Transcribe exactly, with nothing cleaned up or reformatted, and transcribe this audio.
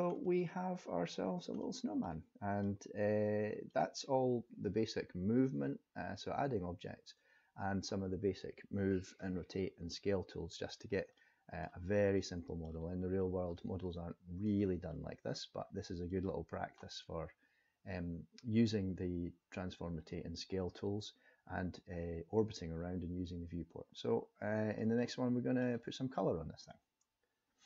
we have ourselves a little snowman, and uh, that's all the basic movement, uh, so adding objects and some of the basic move and rotate and scale tools just to get uh, a very simple model. In the real world, models aren't really done like this, but this is a good little practice for um, using the transform, rotate and scale tools and uh, orbiting around and using the viewport. So uh, in the next one we're going to put some color on this thing.